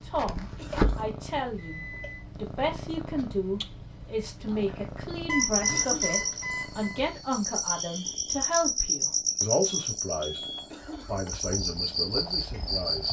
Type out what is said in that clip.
Tom, I tell you, the best you can do is to make a clean breast of it and get Uncle Adam to help you. Is also surprised by the signs that Mr. Lindsay surprised.